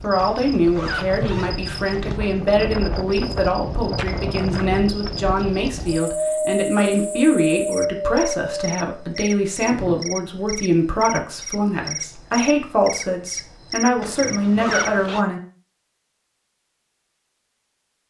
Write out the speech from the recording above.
For all they knew or cared, he might be frantically embedded in the belief that all poetry begins and ends with John Masefield, and it might infuriate or depress us to have a daily sample of Wordsworthian products flung at us. I hate falsehoods, and I will certainly never utter one.